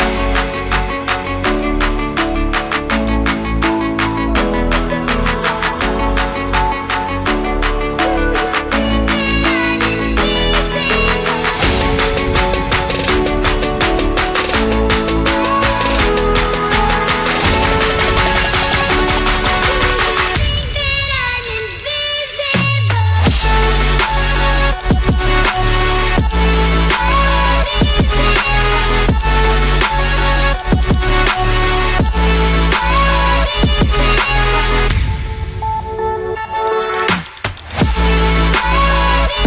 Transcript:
(no speech)